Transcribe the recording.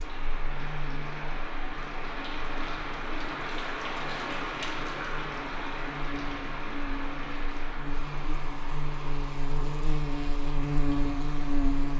(no speech)